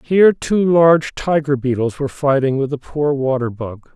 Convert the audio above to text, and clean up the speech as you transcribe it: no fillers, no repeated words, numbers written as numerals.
Here 2 large tiger beetles were fighting with a poor water bug.